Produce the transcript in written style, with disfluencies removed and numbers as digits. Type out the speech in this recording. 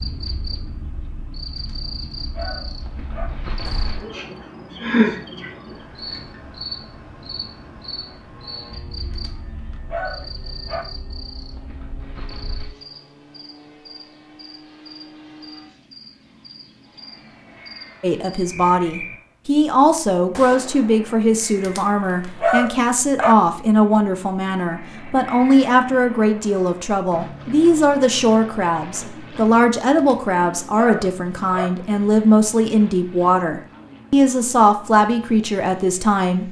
Of his body. He also grows too big for his suit of armor and casts it off in a wonderful manner, but only after a great deal of trouble. These are the shore crabs. The large edible crabs are a different kind and live mostly in deep water. He is a soft, flabby creature at this time,